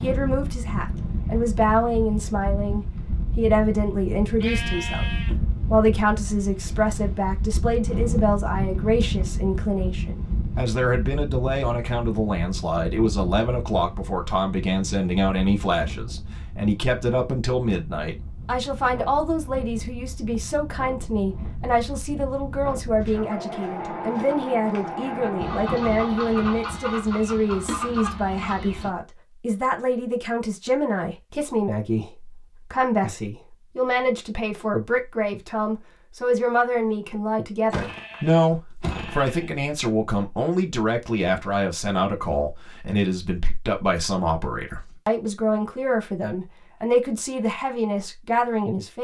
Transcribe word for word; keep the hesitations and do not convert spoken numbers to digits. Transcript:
He had removed his hat and was bowing and smiling. He had evidently introduced himself, while the Countess's expressive back displayed to Isabel's eye a gracious inclination. As there had been a delay on account of the landslide, it was eleven o'clock before Tom began sending out any flashes, and he kept it up until midnight. I shall find all those ladies who used to be so kind to me, and I shall see the little girls who are being educated. And then he added eagerly, like a man who in the midst of his misery is seized by a happy thought, "Is that lady the Countess Gemini? Kiss me, Maggie. Come, Bessie. You'll manage to pay for a brick grave, Tom, so as your mother and me can lie together." "No, for I think an answer will come only directly after I have sent out a call, and it has been picked up by some operator." Light was growing clearer for them, and they could see the heaviness gathering in his face.